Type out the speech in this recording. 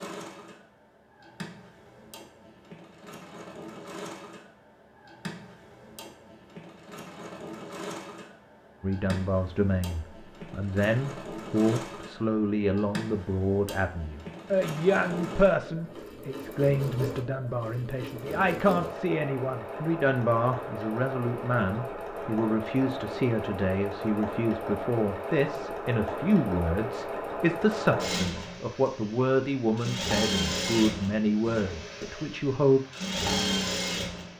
Read Dunbar's domain, and then walked slowly along the broad avenue. "A young person!" exclaimed Mr. Dunbar impatiently. "I can't see anyone." Henry Dunbar is a resolute man. He will refuse to see her today as he refused before. This, in a few words, is the substance of what the worthy woman said in a good many words, but which you hope